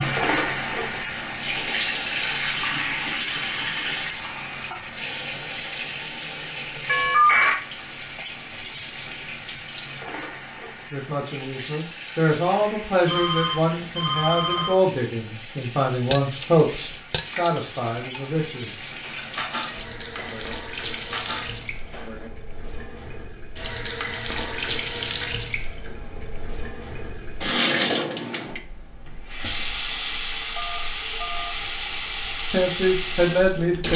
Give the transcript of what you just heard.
Your thoughts and reasons. There is all the pleasure that one can have in gold digging, in finding one's hopes satisfied in the riches. Chances had led me to